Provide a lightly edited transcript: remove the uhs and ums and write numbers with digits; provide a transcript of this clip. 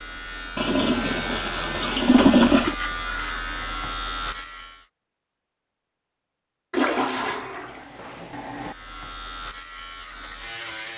(no speech)